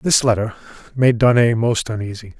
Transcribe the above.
This letter made Darnay most uneasy.